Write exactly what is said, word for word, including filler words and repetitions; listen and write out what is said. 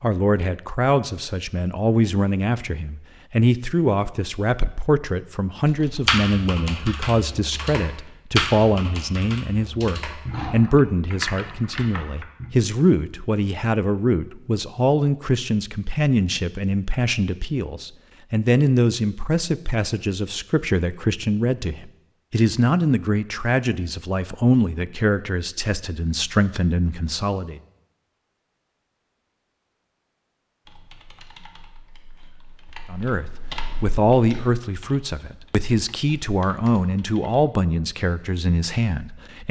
Our Lord had crowds of such men always running after him, and he threw off this rapid portrait from hundreds of men and women who caused discredit to fall on his name and his work, and burdened his heart continually. His root, what he had of a root, was all in Christians' companionship and impassioned appeals, and then in those impressive passages of Scripture that Christian read to him. It is not in the great tragedies of life only that character is tested and strengthened and consolidated. On earth, with all the earthly fruits of it, with his key to our own and to all Bunyan's characters in his hand,